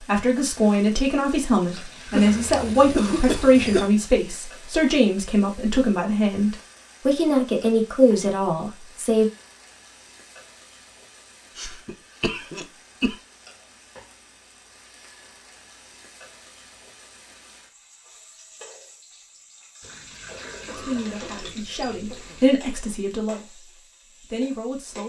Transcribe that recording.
After Gascoigne had taken off his helmet, and as he sat wiping the perspiration from his face, Sir James came up and took him by the hand. We cannot get any clues at all, save... swinging their hats and shouting in an ecstasy of delight. Then he rode slowly